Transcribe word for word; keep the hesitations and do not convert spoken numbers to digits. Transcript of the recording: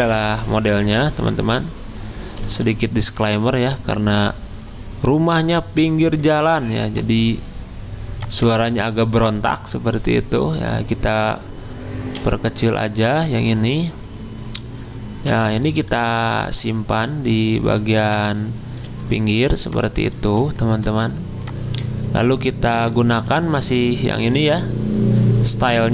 adalah modelnya teman-teman. Sedikit disclaimer ya, karena rumahnya pinggir jalan ya, jadi suaranya agak berontak seperti itu ya. Kita perkecil aja yang ini ya. Ini kita simpan di bagian pinggir seperti itu teman-teman. Lalu kita gunakan masih yang ini ya, stylenya